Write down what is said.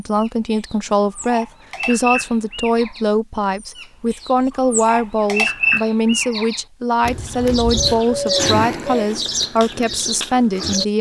long-continued control of breath results from the toy blowpipes with conical wire balls by means of which light celluloid balls of bright colors are kept suspended in the air.